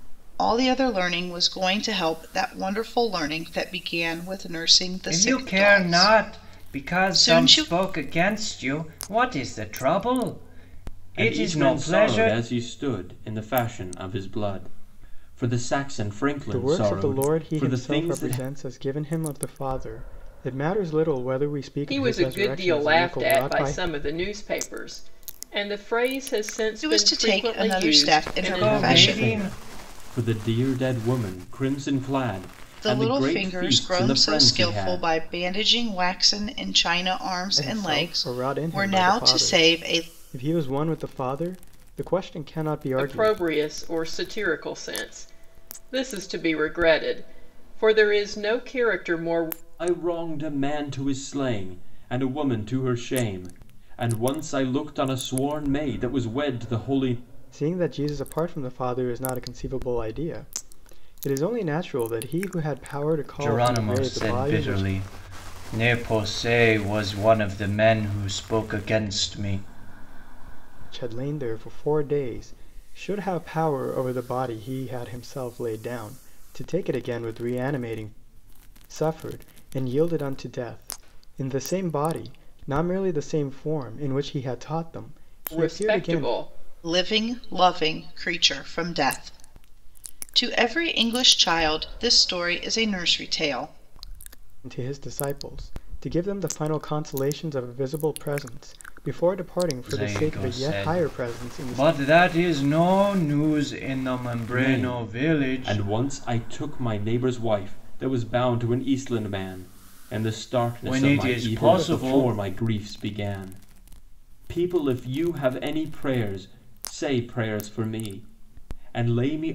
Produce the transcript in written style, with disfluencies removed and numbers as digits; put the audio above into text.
All the other learning was going to help that wonderful learning that began with nursing the sick dolls. If you care not, because some spoke against you, what is the trouble? It is no pleasure. As he stood in the fashion of his blood. For the Saxon Franklin sorrowed. The works of the Lord he himself represents as given him of the Father. It matters little whether we speak of his resurrection. He was a good deal laughed at by some of the newspapers, and the phrase has since been frequently used in her profession. For the dear dead woman, crimson clad, the little fingers grown so skillful by bandaging waxen and china arms and legs were now to save a... If he was one with the Father, the question cannot be argued. Opprobrious or satirical sense. This is to be regretted, for there is no character more... I wronged a man to his slaying, and a woman to her shame, and once I looked on a sworn maid that was wed to the holy... Seeing that Jesus apart from the Father is not a conceivable idea, it is only natural that he who had power to call... Geronimo said bitterly, Ne-Posee was one of the men who spoke against me. Which had lain there for 4 days, should have power over the body he had himself laid down, to take it again with reanimating, suffered, and yielded unto death, in the same body, not merely the same form in which he had taught them. He respectable, living, loving creature from death. To every English child, this story is a nursery tale. To his disciples, to give them the final consolations of a visible presence, before departing for the sake of a yet higher presence in the But that is no news in the Membreno village. And once I took my neighbor's wife that was bound to an Eastland man, and the starkness of my evil before my griefs began. People, if you have any prayers, say prayers for me, and lay me